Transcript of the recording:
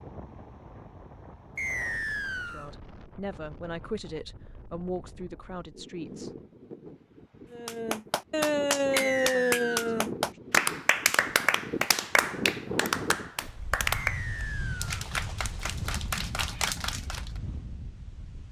Never when I quitted it and walked through the crowded streets.